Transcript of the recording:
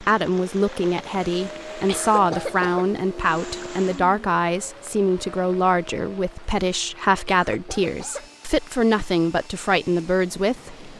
Adam was looking at Hetty and saw the frown and pout and the dark eyes seeming to grow larger with pettish, half-gathered tears. Fit for nothing but to frighten the birds with,